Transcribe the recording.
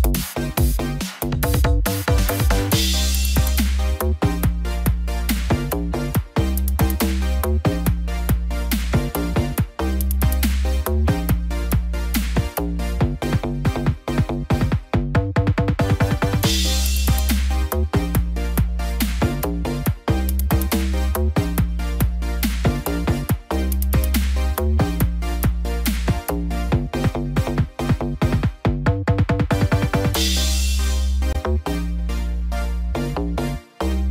(no speech)